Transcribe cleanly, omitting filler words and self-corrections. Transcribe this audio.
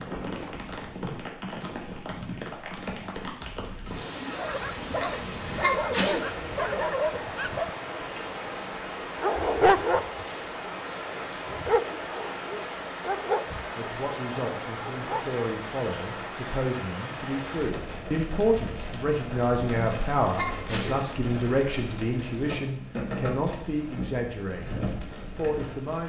What results will this theory follow, supposing them to be true? The importance of recognizing our power and thus giving direction to the intuition cannot be exaggerated. For if the mind